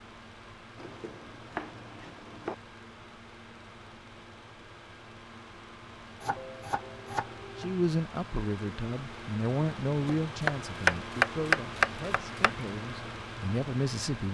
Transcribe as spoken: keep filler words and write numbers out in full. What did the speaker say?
She was an upper-river tub, and there weren't no real chance of them. We throwed up heads and tails, and the upper Mississippi